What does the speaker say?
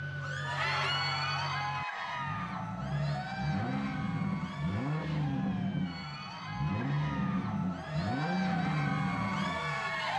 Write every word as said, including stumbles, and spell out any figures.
(no speech)